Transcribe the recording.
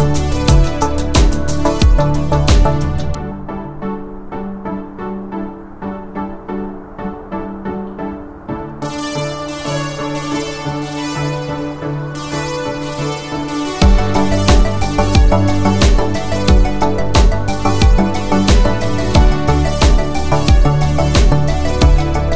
(no speech)